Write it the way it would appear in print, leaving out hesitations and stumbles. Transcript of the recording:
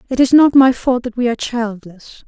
It is not my fault that we are childless.